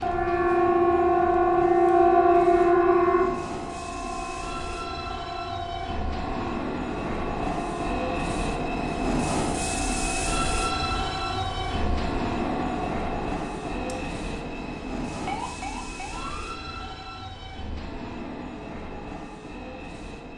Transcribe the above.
(no speech)